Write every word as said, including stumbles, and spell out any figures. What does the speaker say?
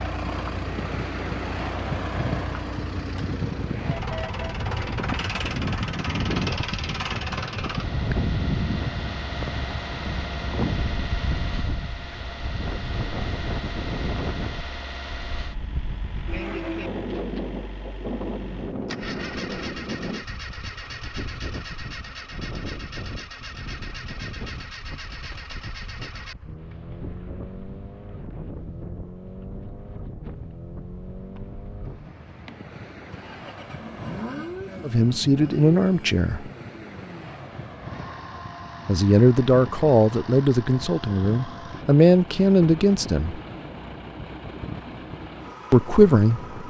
Of him seated in an armchair. As he entered the dark hall that led to the consulting room, a man cannoned against him. "We're quivering